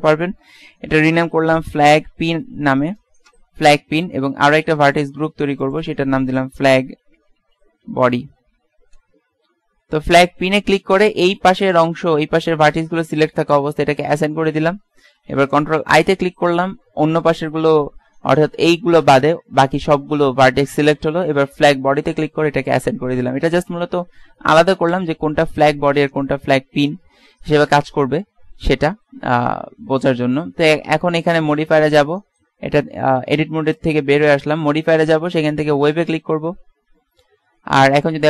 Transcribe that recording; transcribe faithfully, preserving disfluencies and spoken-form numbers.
পারবেন। এটা রিনেম করলাম ফ্ল্যাগ পিন নামে, ফ্ল্যাগ পিন, এবং আরো একটা ভার্টেক্স গ্রুপ তৈরি করব, সেটার নাম দিলাম ফ্ল্যাগ বডি। তো ফ্ল্যাগ পিনে ক্লিক করে এই পাশের অংশ, এই পাশের ভার্টেক্স গুলো সিলেক্ট থাকা অবস্থায় এটাকে অ্যাসাইন করে দিলাম। এবার কন্ট্রোল আই তে ক্লিক করলাম, অন্য পাশের গুলো অর্থাৎ এইগুলো বাদে বাকি সবগুলো ভার্টেক্স সিলেক্ট হলো। এবার ফ্ল্যাগ বডিতে ক্লিক করে এটাকে অ্যাসাইন করে দিলাম। এটা জাস্ট মূলত আলাদা করলাম যে কোনটা ফ্ল্যাগ বডি আর কোনটা ফ্ল্যাগ পিন হিসেবে কাজ করবে সেটা বোঝার জন্য। তো এখন এখানে মডিফায়ারে যাব, এটা এডিট মোডের থেকে বের হয়ে আসলাম, মডিফায়ারে যাব, সেখান থেকে ওয়েবে ক্লিক করব। আর এখন যদি